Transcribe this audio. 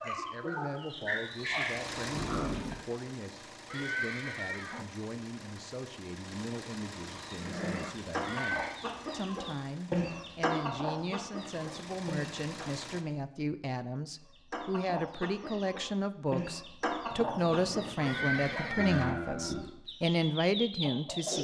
Thus every man will follow this without turning away, according as he has been in the habit of conjoining and associating the mental images of things in this or that manner. Sometime, an ingenious and sensible merchant, Mr. Matthew Adams, who had a pretty collection of books, took notice of Franklin at the printing office and invited him to see